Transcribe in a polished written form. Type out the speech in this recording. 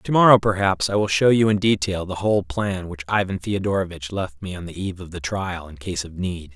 Tomorrow, perhaps, I will show you in detail the whole plan which Ivan Feodorovitch left me on the eve of the trial in case of need.